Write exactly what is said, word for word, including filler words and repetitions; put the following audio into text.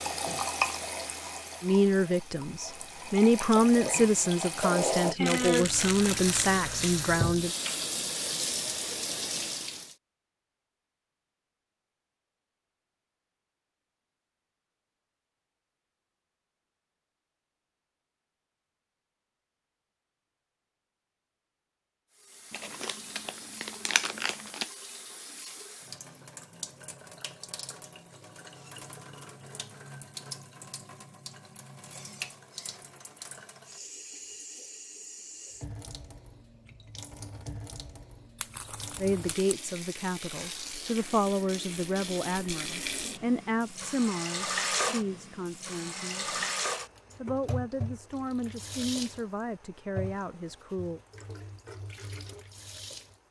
Meaner victims. Many prominent citizens of Constantinople were sewn up in sacks and drowned. The gates of the capital to the followers of the rebel admiral, and Athsimar seized Constantinople. The boat weathered the storm, and Justinian survived to carry out his cruel